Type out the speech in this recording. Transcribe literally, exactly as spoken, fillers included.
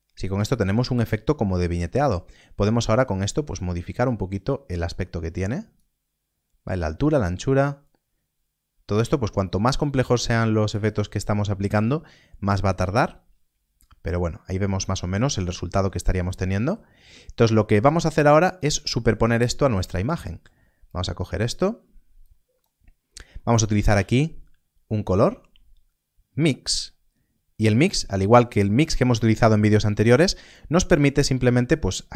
Si con esto tenemos un efecto como de viñeteado, podemos ahora con esto pues modificar un poquito el aspecto que tiene, ¿vale? La altura, la anchura, todo esto, pues cuanto más complejos sean los efectos que estamos aplicando, más va a tardar. Pero bueno, ahí vemos más o menos el resultado que estaríamos teniendo. Entonces lo que vamos a hacer ahora es superponer esto a nuestra imagen. Vamos a coger esto. Vamos a utilizar aquí un color, mix. Y el mix, al igual que el mix que hemos utilizado en vídeos anteriores, nos permite simplemente pues